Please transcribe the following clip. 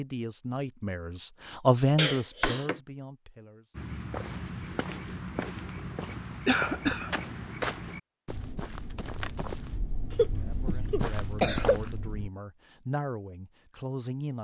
hideous nightmares of endless pillars beyond pillars. Forever and forever before the dreamer, narrowing, closing in